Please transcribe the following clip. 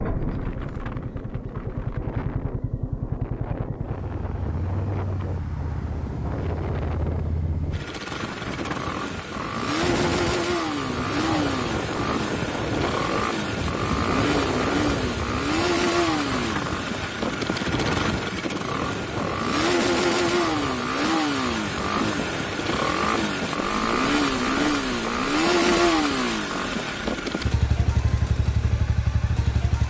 (no speech)